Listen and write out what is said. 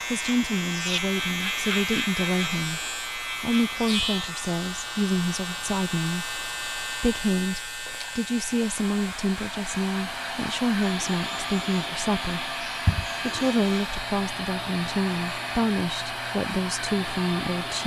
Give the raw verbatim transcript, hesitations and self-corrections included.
His gentlemen were waiting, so they didn't delay him. Only Corn Planter says, using his old side name, "Big Hand, did you see us among the timber just now?" That Shorehand smacks, thinking of her supper. The children looked across the darkening channel, famished what those two fine old